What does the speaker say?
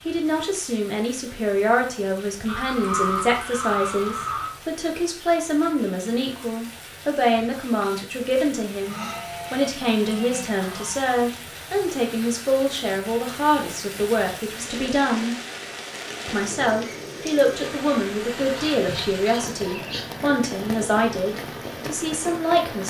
He did not assume any superiority over his companions in these exercises, but took his place among them as an equal, obeying the commands which were given to him, when it came to his turn to serve, and taking his full share of all the hardest of the work which was to be done. Myself, he looked at the woman with a good deal of curiosity, wanting, as I did, to see some likeness